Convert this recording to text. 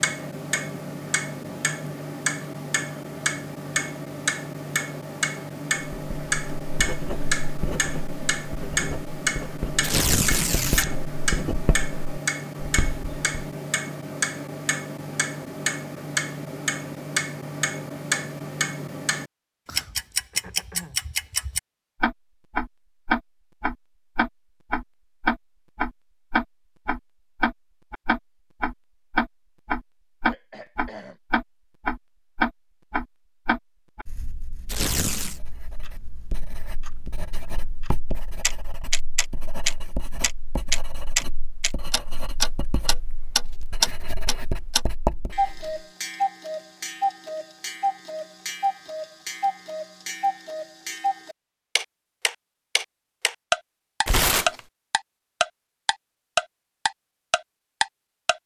(no speech)